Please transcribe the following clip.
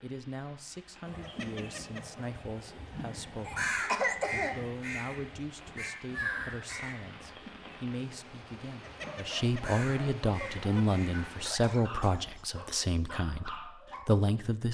It is now 600 years since Sniffles has spoken. Though now reduced to a state of utter silence, he may speak again. A shape already adopted in London for several projects of the same kind. The length of this